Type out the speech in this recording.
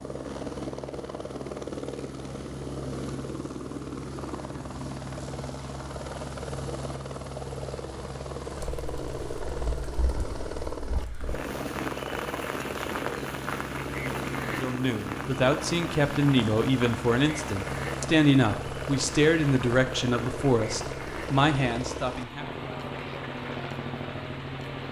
Without seeing Captain Nemo even for an instant. Standing up, we stared in the direction of the forest, my hand stopping halfway.